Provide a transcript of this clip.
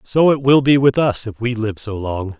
So it will be with us if we live so long.